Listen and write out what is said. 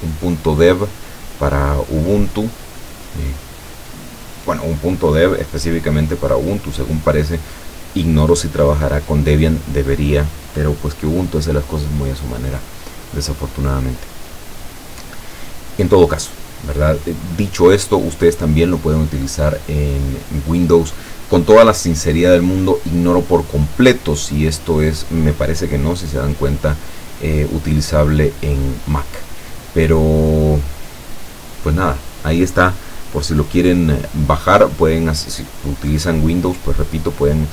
un .dev para Ubuntu, bueno, un .dev específicamente para Ubuntu, según parece. Ignoro si trabajará con Debian, debería, pero pues que Ubuntu hace las cosas muy a su manera, desafortunadamente. En todo caso, ¿verdad? Dicho esto, ustedes también lo pueden utilizar en Windows. Con toda la sinceridad del mundo, ignoro por completo si esto es, me parece que no, si se dan cuenta, utilizable en Mac. Pero, pues nada, ahí está. Por si lo quieren bajar, pueden, si utilizan Windows, pues repito, pueden